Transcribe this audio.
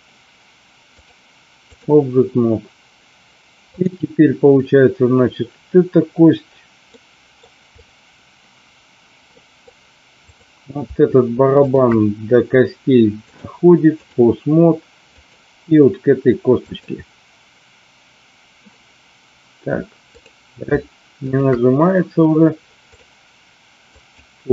Обжиг мод. И теперь получается, значит, эта кость, вот этот барабан до костей доходит по смот и вот к этой косточке. Так, не нажимается уже.